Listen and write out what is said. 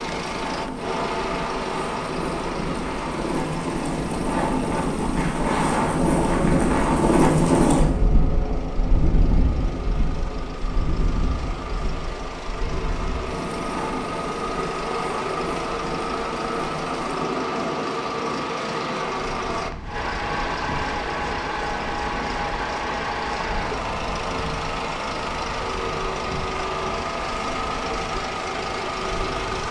(no speech)